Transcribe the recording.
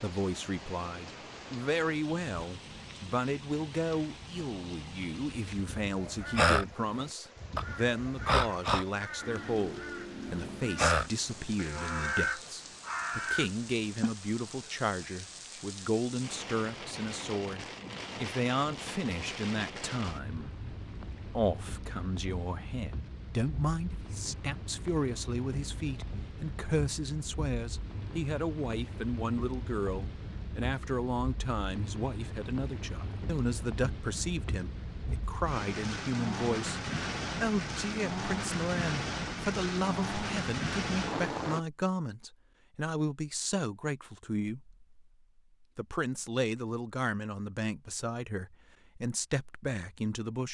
The voice replied, "Very well, but it will go ill with you if you fail to keep your promise." Then the claws relaxed their hold, and the face disappeared in the depths. The king gave him a beautiful charger with golden stirrups and a sword. "If they aren't finished in that time, off comes your head." "Don't mind if he stamps furiously with his feet and curses and swears." He had a wife and one little girl, and after a long time his wife had another child. As soon as the duck perceived him, it cried in a human voice, "Oh dear, Prince Milan, for the love of heaven, give me back my garment, and I will be so grateful to you." The prince laid the little garment on the bank beside her and stepped back into the bushes.